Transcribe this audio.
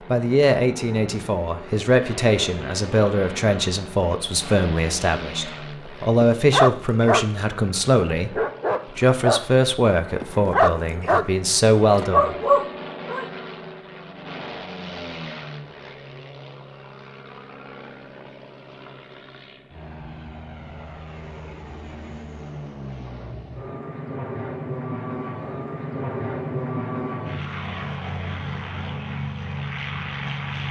By the year 1884, his reputation as a builder of trenches and forts was firmly established. Although official promotion had come slowly, Joffre's first work at fort building had been so well done.